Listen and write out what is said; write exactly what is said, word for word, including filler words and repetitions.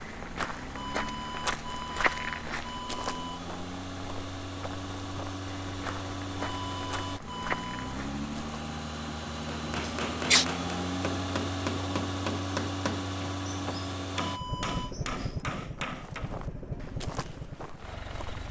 (no speech)